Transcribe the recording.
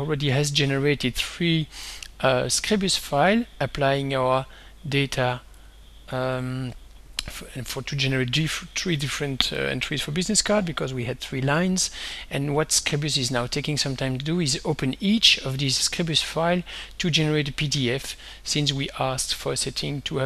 already has generated 3 Screbus files applying our data to generate 3 different entries for business card, because we had 3 lines. And what Screbus is now taking some time to do is open each of these Screbus files to generate a PDF, since we asked for a setting to have